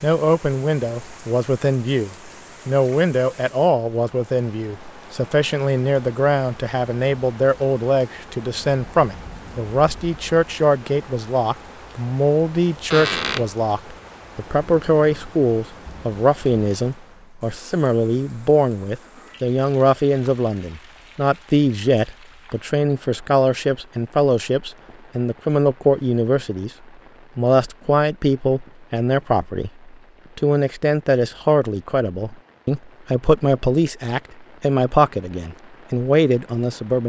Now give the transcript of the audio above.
No open window was within view. No window at all was within view, sufficiently near the ground to have enabled their old legs to descend from it. The rusty churchyard gate was locked. The mouldy church was locked. The preparatory schools of ruffianism are similarly born with the young ruffians of London. Not thieves yet, but training for scholarships and fellowships in the criminal court universities, molest quiet people and their property, to an extent that is hardly credible. I put my police act in my pocket again, and waited on the suburban